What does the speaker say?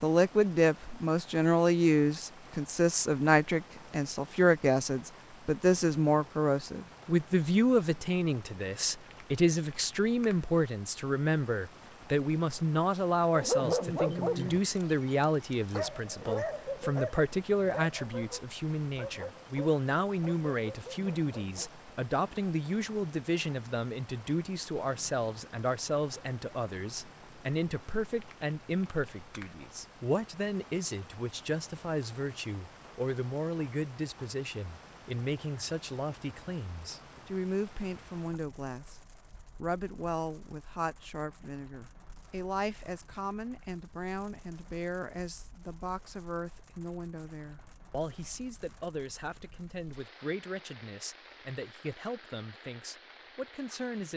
The liquid dip most generally used consists of nitric and sulfuric acids, but this is more corrosive. With the view of attaining to this, it is of extreme importance to remember that we must not allow ourselves to think of deducing the reality of this principle from the particular attributes of human nature. We will now enumerate a few duties, adopting the usual division of them into duties to ourselves and to others, and into perfect and imperfect duties. What then is it which justifies virtue, or the morally good disposition, in making such lofty claims? To remove paint from window glass. Rub it well with hot, sharp vinegar. A life as common and brown and bare as the box of earth in the window there. While he sees that others have to contend with great wretchedness, and that he can help them, thinks, what concern is